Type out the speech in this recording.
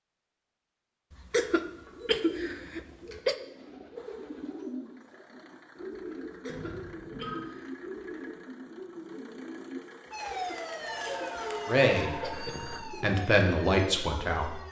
Ray. And then the lights went out.